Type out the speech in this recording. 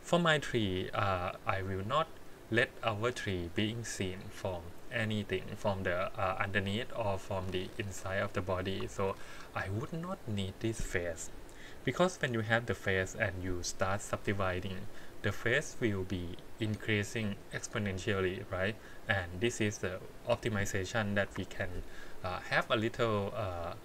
For my tree, I will not let our tree being seen from anything from the underneath or from the inside of the body. So I would not need this face, because when you have the face and you start subdividing, the face will be increasing exponentially, right? And this is the optimization that we can have a little